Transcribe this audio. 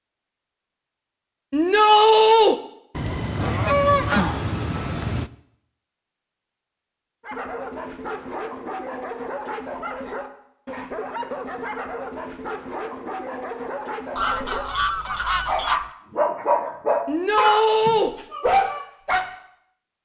No! No!